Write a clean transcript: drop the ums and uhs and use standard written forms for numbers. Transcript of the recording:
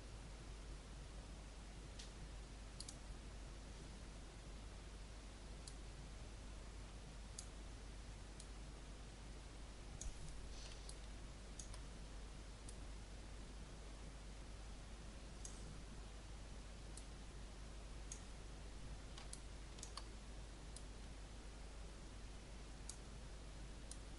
(no speech)